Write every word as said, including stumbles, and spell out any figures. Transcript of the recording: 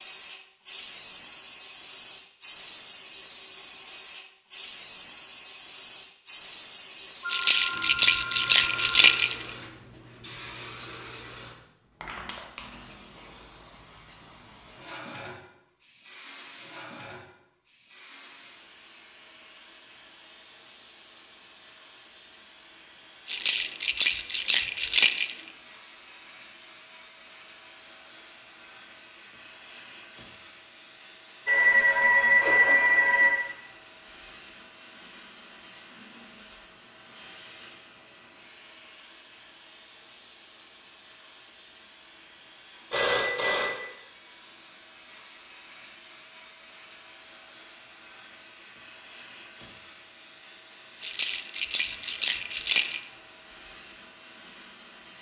(no speech)